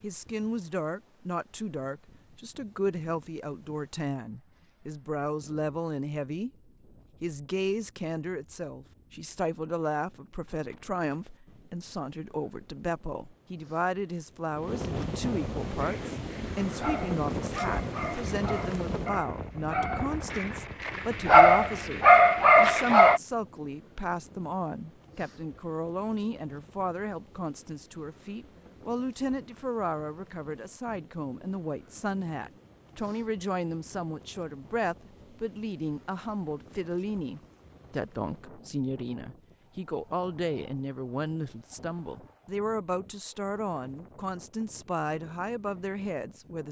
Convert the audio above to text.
His skin was dark, not too dark, just a good healthy outdoor tan. His brows level and heavy, his gaze candour itself. She stifled a laugh of prophetic triumph and sauntered over to Beppo. He divided his flowers into 2 equal parts, and sweeping off his hat, presented them with a bow, not to Constance, but to the officers, who somewhat sulkily passed them on. Captain Coroloni and her father helped Constance to her feet, while Lieutenant di Ferara recovered a side comb and the white sun hat. Tony rejoined them somewhat short of breath, but leading a humbled Fidilini. "Dat donk, signorina. He go all day and never one little stumble." They were about to start on. Constance spied high above their heads, where the